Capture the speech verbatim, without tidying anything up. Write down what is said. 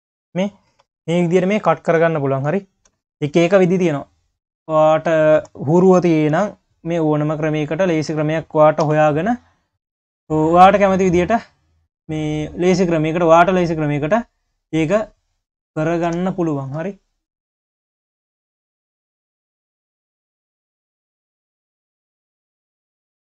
මේ මේ විදිහට මේ කට් කරගන්න පුළුවන්. හරි. එක එක විදි තියෙනවා. ඔයාට හුරුව තියෙනම් මේ ඕනම ක්‍රමයකට ලේසි ක්‍රමයක් ඔයාට හොයාගෙන ඔයාට කැමති විදිහට මේ ලේසි ක්‍රමයකට ඔයාට ලේසි ක්‍රමයකට ඒක කරගන්න පුළුවන්. හරි.